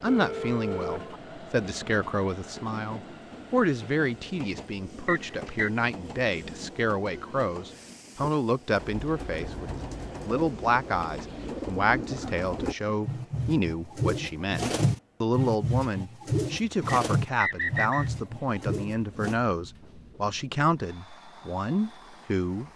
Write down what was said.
"I'm not feeling well," said the Scarecrow with a smile, "for it is very tedious being perched up here night and day to scare away crows." Toto looked up into her face with little black eyes and wagged his tail to show he knew what she meant. The little old woman, she took off her cap and balanced the point on the end of her nose, while she counted 1, 2,